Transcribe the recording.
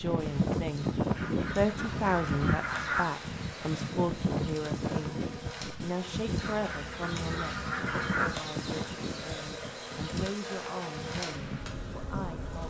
joy and sing. 30,000 leapt back on sportive hero king. Now shake forever from your neck the servile virtue stone, and wave your arms again, for I fall